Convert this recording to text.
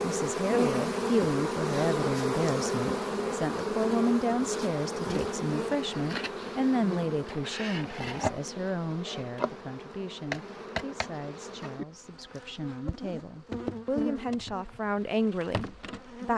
Mrs. Harewood, feeling for her evident embarrassment, sent the poor woman downstairs to take some refreshment, and then laid a 3-shilling piece as her own share of the contribution, besides Charles' subscription on the table. William Henshaw frowned angrily.